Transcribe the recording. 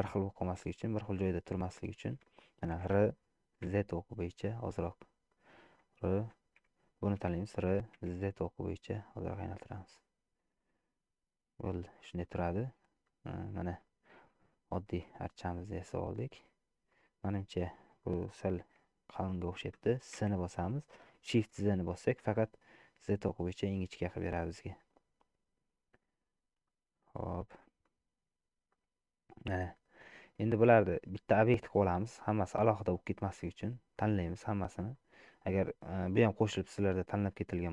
bir xil bo'lib qolmasligi uchun, bir xil joyda turmasligi uchun mana R, Z o'qi bo'yicha ozroq buni tanlaymiz. R, Z o'qi bo'yicha ozroq aylantiramiz. Bo'ldi, shunday turadi. Mana oddiy archamizni yasab oldik. Menimcha bu sal qalinga o'xshabdi. S ni bosamiz. Shift Z ni bossak faqat Z o'qi bo'yicha ingichka qilib beradi bizga. Hop. Mana. Endi bularni bitta obyekt qilib olamiz. Hammasi alohida bo'lib ketmasligi uchun tanlaymiz hammasini. Agar bu ham qo'shilib sizlarda tanlab ketilgan